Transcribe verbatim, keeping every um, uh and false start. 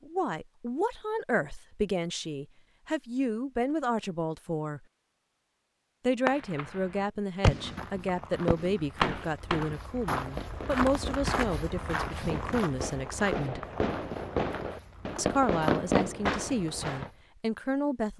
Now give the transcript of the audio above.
"Why, what on earth," began she, "have you been with Archibald for?" They dragged him through a gap in the hedge, a gap that no baby could have got through in a cool morning, but most of us know the difference between coolness and excitement. "Miss Carlyle is asking to see you, sir, and Colonel Bethel